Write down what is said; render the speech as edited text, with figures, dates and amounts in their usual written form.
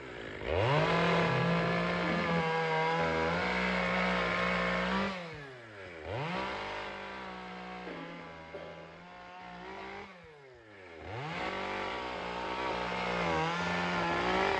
(no speech)